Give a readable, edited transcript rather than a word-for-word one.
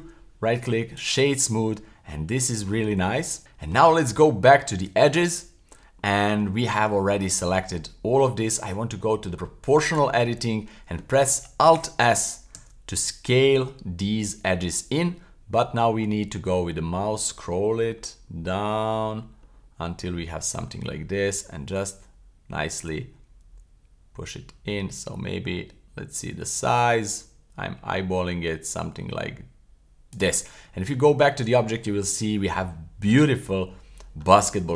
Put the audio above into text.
right click, shade smooth, and this is really nice. And now let's go back to the edges, and we have already selected all of this. I want to go to the proportional editing and press Alt S to scale these edges in, but now we need to go with the mouse, scroll it down until we have something like this and just nicely push it in. So maybe let's see the size. I'm eyeballing it, something like this. And if you go back to the object, you will see we have beautiful basketball